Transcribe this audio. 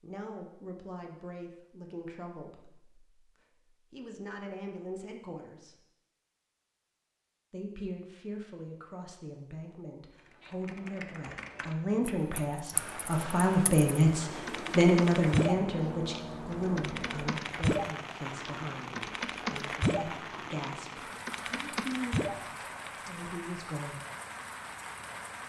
"No," replied Braith, looking troubled. "He was not at ambulance headquarters." They peered fearfully across the embankment, holding their breath. A lantern passed, a file of bayonets, then another lantern which glimmered on the face behind. And gasped. And he was gone.